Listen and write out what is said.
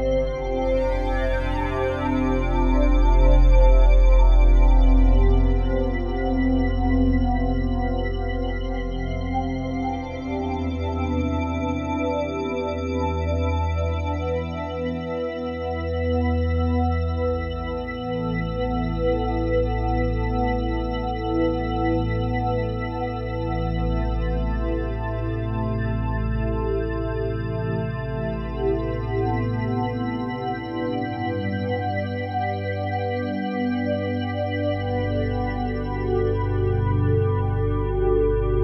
(no speech)